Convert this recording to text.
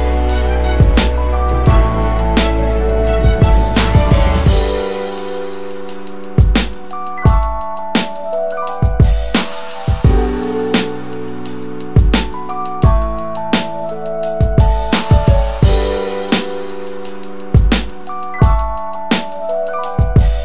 (no speech)